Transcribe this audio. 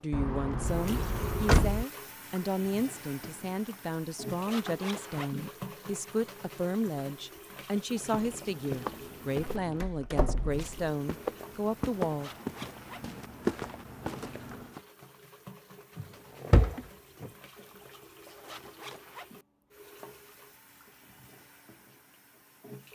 "Do you want some?" he said, and on the instant his hand had found a strong jutting stone, his foot a firm ledge, and she saw his figure, grey flannel against grey stone, go up the wall.